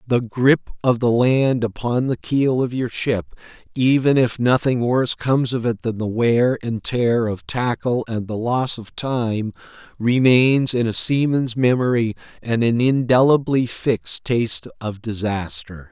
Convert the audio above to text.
the grip of the land upon the keel of your ship, even if nothing worse comes of it than the wear and tear of tackle and the loss of time, remains in a seaman's memory and an indelibly fixed taste of disaster.